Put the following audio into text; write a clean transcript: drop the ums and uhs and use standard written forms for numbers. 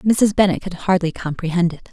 Mrs. Bennet could hardly comprehend it.